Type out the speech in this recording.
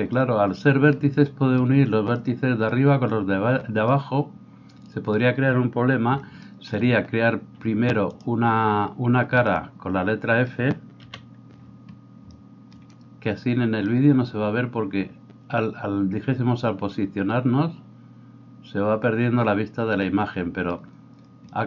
Claro, al ser vértices puede unir los vértices de arriba con los de abajo. Se podría crear un problema, sería crear primero una cara con la letra F, que así en el vídeo no se va a ver porque dijésemos al posicionarnos se va perdiendo la vista de la imagen, pero